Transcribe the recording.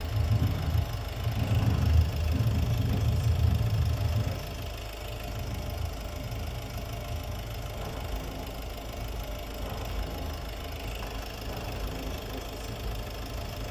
(no speech)